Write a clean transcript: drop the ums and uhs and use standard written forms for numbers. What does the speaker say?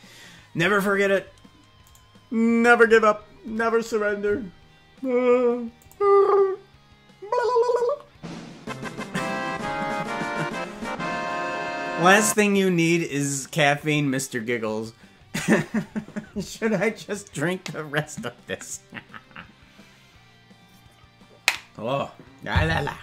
Never forget it. Never give up. Never surrender. Last thing you need is caffeine, Mr. Giggles. Should I just drink the rest of this? Oh, la la la.